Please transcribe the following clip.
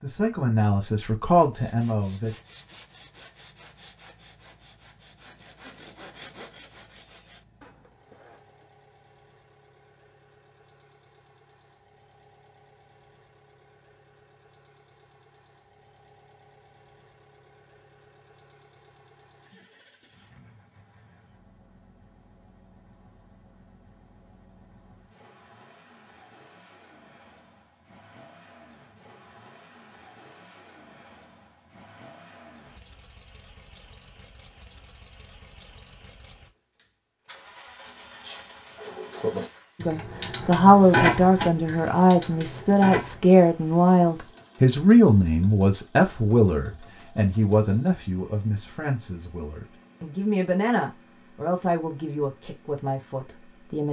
The psychoanalysis recalled to M.O. that the hollows were dark under her eyes, and they stood out scared and wild. His real name was F. Willard, and he was a nephew of Miss Frances Willard. Give me a banana, or else I will give you a kick with my foot.